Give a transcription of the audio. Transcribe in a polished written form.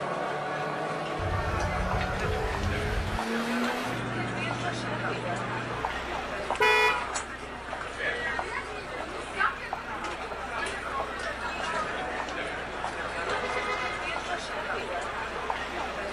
(no speech)